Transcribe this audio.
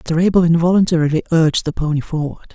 The rebel involuntarily urged the pony forward.